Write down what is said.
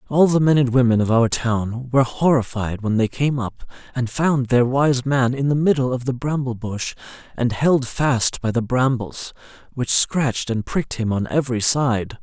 All the men and women of our town were horrified when they came up and found their wise man in the middle of the bramble bush and held fast by the brambles, which scratched and pricked him on every side.